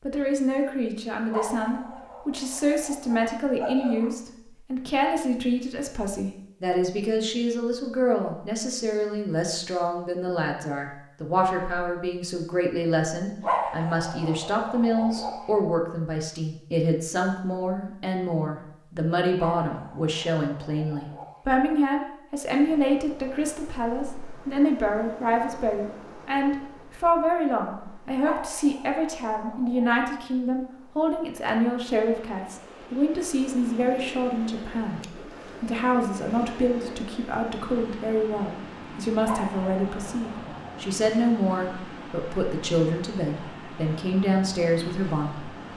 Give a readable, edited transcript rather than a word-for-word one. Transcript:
But there is no creature under the sun which is so systematically ill-used and carelessly treated as Pussy. That is because she is a little girl, necessarily less strong than the lads are. The water power being so greatly lessened, I must either stop the mills or work them by steam. It had sunk more and more. The muddy bottom was showing plainly. Birmingham has emulated the Crystal Palace and Edinburgh rivals both, and before very long I hope to see every town in the United Kingdom holding its annual show of cats. The winter season is very short in Japan, and the houses are not built to keep out the cold very well, as you must have already perceived. She said no more, but put the children to bed, then came downstairs with her bonnet.